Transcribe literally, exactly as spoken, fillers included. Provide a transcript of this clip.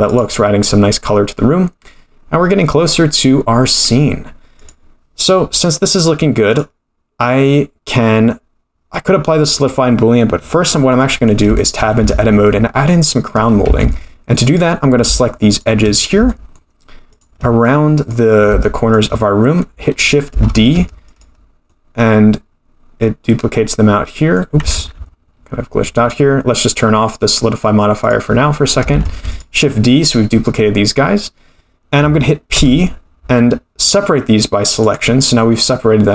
that looks. We're adding some nice color to the room, and we're getting closer to our scene. So since this is looking good, I can, I could apply the solidify and Boolean, but first what I'm actually going to do is tab into edit mode and add in some crown molding. And to do that, I'm going to select these edges here around the, the corners of our room, hit Shift D, and it duplicates them out here. Oops, kind of glitched out here. Let's just turn off the solidify modifier for now for a second. Shift D, so we've duplicated these guys. And I'm going to hit P and separate these by selection. So now we've separated them